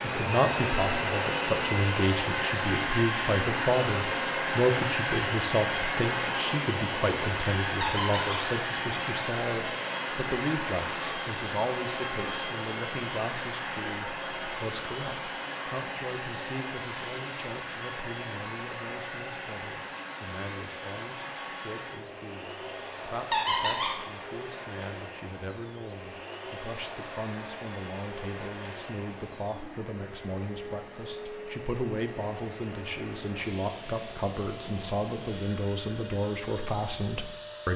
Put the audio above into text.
It could not be possible that such an engagement should be approved by her father, nor could she bring herself to think that she could be quite contented with a lover such as Mr. Savage. But the reflex, as is always the case when the looking glass is true, was correct. Mountjoy conceived that his only chance of obtaining money of Earl's Mills brother, the man was honest, good, and true, perhaps the best and truest man that she had ever known. She brushed the crumbs from the long table and smoothed the cloth for the next morning's breakfast. She put away bottles and dishes, and she locked up cupboards and saw that the windows and the doors were fastened.